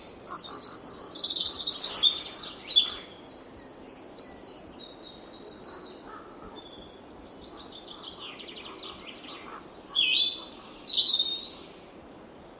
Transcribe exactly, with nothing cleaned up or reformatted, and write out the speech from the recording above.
(no speech)